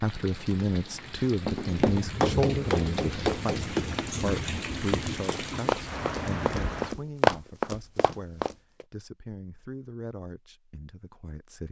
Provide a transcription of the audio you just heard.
After a few minutes, two of the company's shoulder blades clashed apart with sharp cuts, and went swinging off across the square, disappearing through the red arch into the quiet city.